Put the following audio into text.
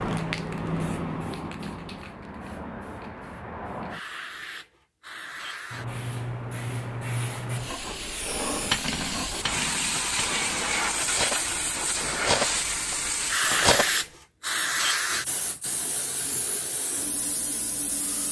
(no speech)